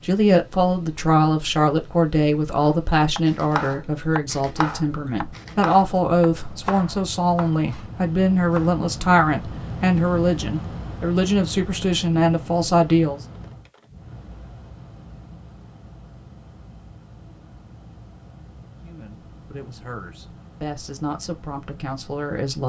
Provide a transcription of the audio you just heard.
Juliet followed the trial of Charlotte Corday with all the passionate ardour of her exalted temperament. That awful oath, sworn so solemnly, had been her relentless tyrant, and her religion, a religion of superstition and of false ideals. Human, but it was hers. Bess is not so prompt a counsellor as love.